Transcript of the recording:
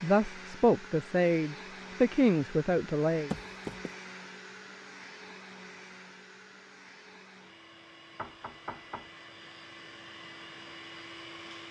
Thus spoke the sage, the kings without delay.